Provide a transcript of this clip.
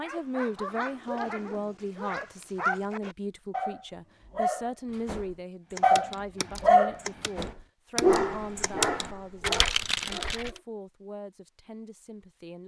Might have moved a very hard and worldly heart to see the young and beautiful creature, whose certain misery they had been contriving but a minute before, throw her arms about her father's neck, and pour forth words of tender sympathy and